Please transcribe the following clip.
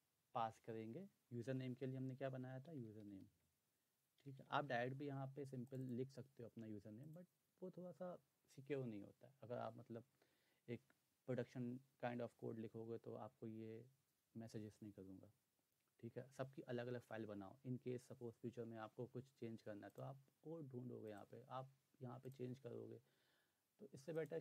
पास करेंगे। User name के लिए हमने क्या बनाया था, यूज़र नेम, ठीक है। आप डायरेक्ट भी यहाँ पे सिंपल लिख सकते हो अपना यूज़र नेम, बट वो थोड़ा सा सिक्योर नहीं होता है। अगर आप मतलब एक प्रोडक्शन काइंड ऑफ कोड लिखोगे तो आपको ये मैसेजेस नहीं करूँगा, ठीक है। सबकी अलग अलग फाइल बनाओ। इन केस सपोज फ्यूचर में आपको कुछ चेंज करना है तो आप कोड ढूंढोगे, यहाँ पे आप यहाँ पे चेंज करोगे, तो इससे बेटर